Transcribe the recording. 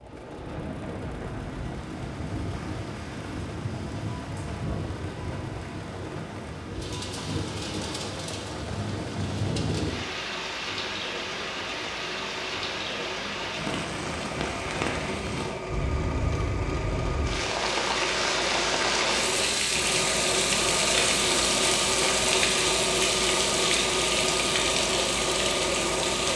(no speech)